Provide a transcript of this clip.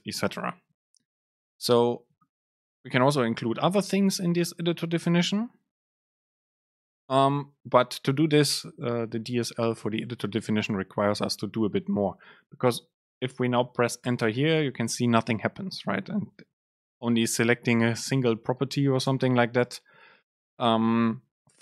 etc. So we can also include other things in this editor definition. But to do this, the DSL for the editor definition requires us to do a bit more. Because if we now press enter here, you can see nothing happens, right? And only selecting a single property or something like that